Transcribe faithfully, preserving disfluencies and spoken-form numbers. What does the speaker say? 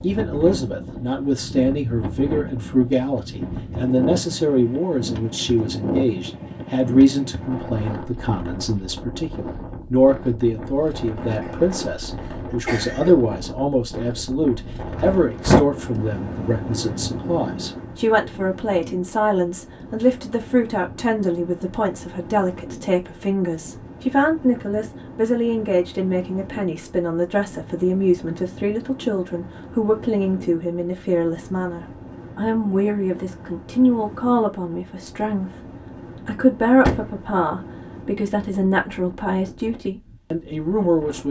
Even Elizabeth, notwithstanding her vigor and frugality, and the necessary wars in which she was engaged, had reason to complain of the commons in this particular; nor could the authority of that princess, which was otherwise almost absolute, ever extort from them the requisite supplies. She went for a plate in silence, and lifted the fruit out tenderly with the points of her delicate taper fingers. She found Nicholas busily engaged in making a penny spin on the dresser for the amusement of three little children who were clinging to him in a fearless manner. "I am weary of this continual call upon me for strength. I could bear it for papa, because that is a natural pious duty." And a rumour which was